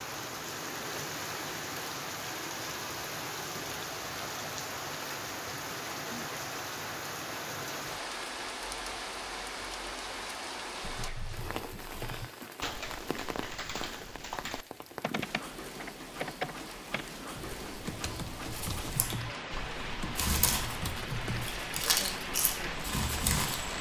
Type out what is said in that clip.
(no speech)